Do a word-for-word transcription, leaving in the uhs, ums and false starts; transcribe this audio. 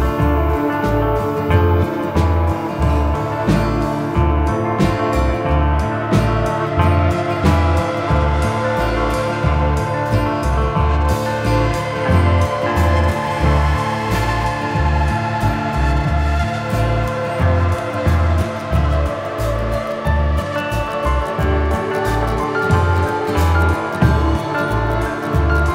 (no speech)